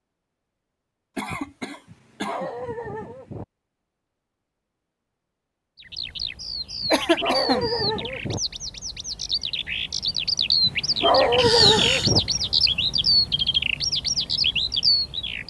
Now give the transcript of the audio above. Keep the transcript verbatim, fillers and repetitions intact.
(no speech)